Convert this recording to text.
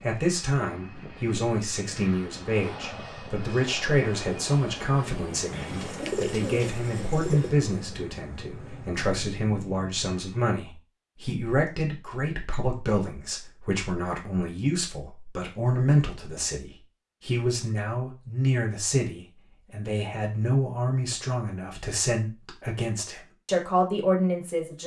At this time, he was only 16 years of age, but the rich traders had so much confidence in him that they gave him important business to attend to and trusted him with large sums of money. He erected great public buildings, which were not only useful, but ornamental to the city. He was now near the city, and they had no army strong enough to send against him. Are called the Ordinances of